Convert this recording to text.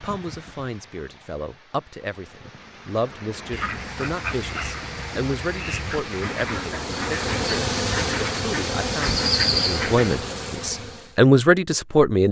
Palm was a fine-spirited fellow, up to everything, loved mischief, but not vicious, and was ready to support me in everything, including I found employment, and was ready to support me in